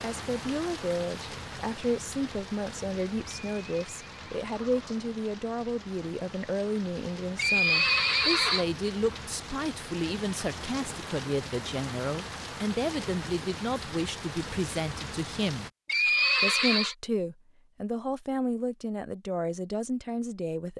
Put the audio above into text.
As for Beulah Village, after its sleep of months under deep snowdrifts, it had wakened to the adorable beauty of an early New England summer. This lady looked spitefully, even sarcastically at the general, and evidently did not wish to be presented to him. Was finished too, and the whole family looked in at the door as a dozen times a day with